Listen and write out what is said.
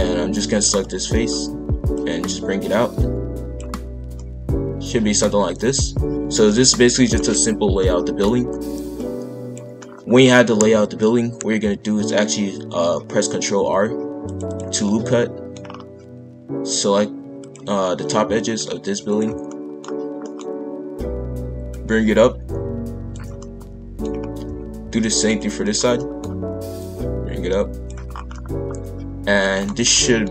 And I'm just gonna select his face and just bring it out. Should be something like this. So this is basically just a simple layout of the building. When you have to lay out the building, what you're gonna do is actually press Ctrl R to loop cut. Select the top edges of this building, bring it up, do the same thing for this side, bring it up, and this should